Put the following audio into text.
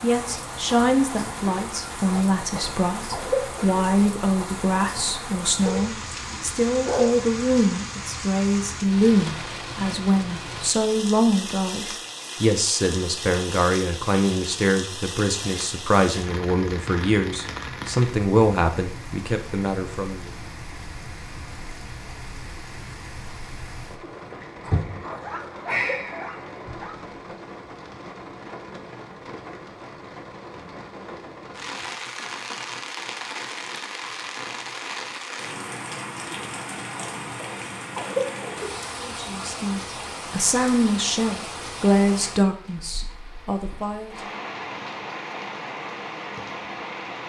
Yet shines that light on a lattice bright, wide over grass or snow, still all the room its rays illume, as when so long ago. Yes, said Miss Berengaria, climbing the stairs with a briskness surprising in a woman of her years. Something will happen. We kept the matter from you. A soundless shell glares darkness, all the fires.